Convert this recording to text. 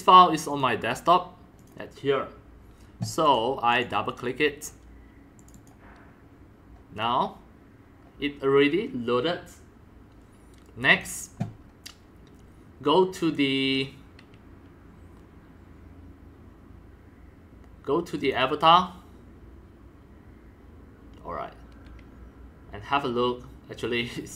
file is on my desktop at here. So I double click it. Now it already loaded. Next, go to the avatar. Alright, and have a look. Actually,